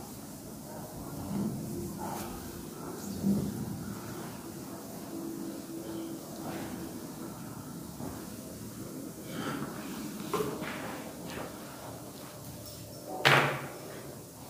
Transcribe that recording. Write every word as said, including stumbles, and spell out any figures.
(no speech)